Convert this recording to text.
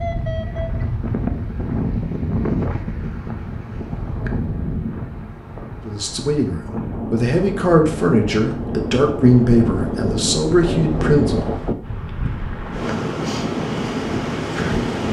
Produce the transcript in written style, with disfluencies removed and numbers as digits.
The waiting room, with the heavy carved furniture, the dark green paper, and the sober hued prints.